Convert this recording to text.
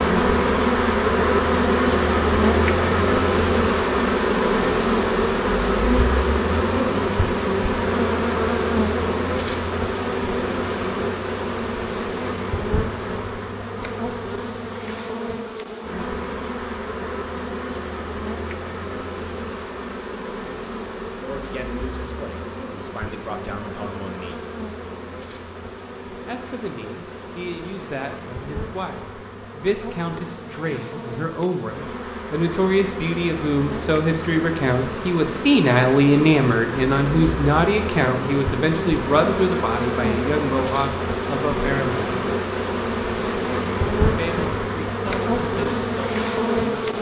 Thor began to lose his footing and was finally brought down upon one knee. As for the knee, he had used that of his wife, Viscountess Drake, on her own road, a notorious beauty of whom, so history recounts, he was senilely enamored, and on whose naughty account he was eventually run through the body by a young Mohawk of a paramour. Family history seldom presented itself so clearly.